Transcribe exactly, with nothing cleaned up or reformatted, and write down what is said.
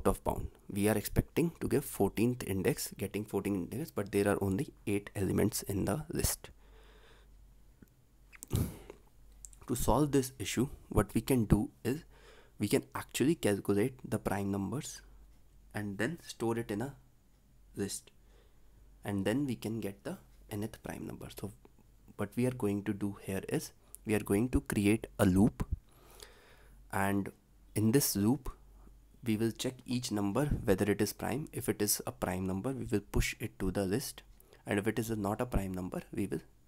of bound. We are expecting to give fourteenth index, getting fourteenth index, but there are only eight elements in the list. To solve this issue, what we can do is we can actually calculate the prime numbers and then store it in a list, and then we can get the nth prime number. So what we are going to do here is we are going to create a loop, and in this loop we will check each number whether it is prime. If it is a prime number, we will push it to the list, and if it is a not a prime number, we will